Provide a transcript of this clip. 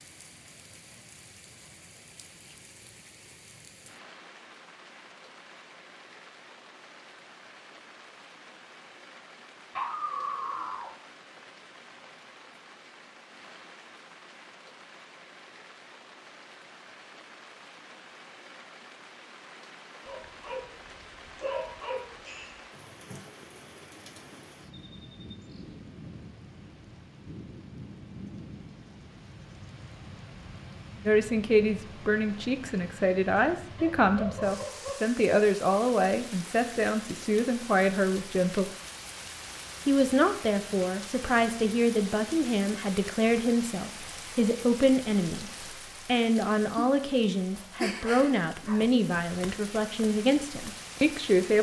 Noticing Katie's burning cheeks and excited eyes, he calmed himself, sent the others all away, and sat down to soothe and quiet her with gentle. He was not, therefore, surprised to hear that Buckingham had declared himself his open enemy, and on all occasions had thrown out many violent reflections against him. She was able